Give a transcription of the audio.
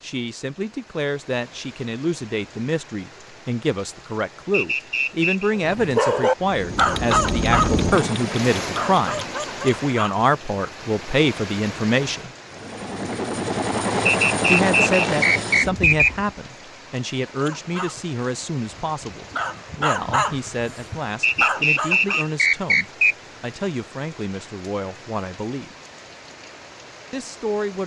She simply declares that she can elucidate the mystery and give us the correct clue, even bring evidence if required as to the actual person who committed the crime, if we on our part will pay for the information. She had said that something had happened, and she had urged me to see her as soon as possible. Well, he said at last, in a deeply earnest tone, I tell you frankly, Mr. Royal, what I believe. This story would